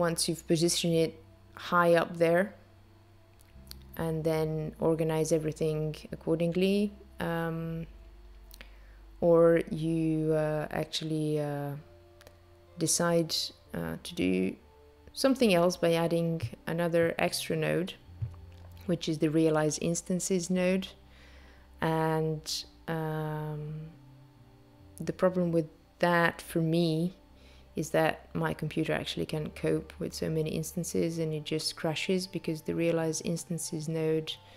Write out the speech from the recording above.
once you've positioned it high up there, and then organize everything accordingly, or you actually decide to do something else by adding another extra node, which is the Realize Instances node. And the problem with that for me is that my computer actually can't cope with so many instances, and it just crashes because the Realize Instances node